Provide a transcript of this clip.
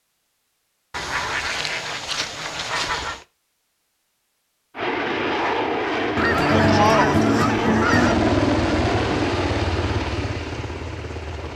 (no speech)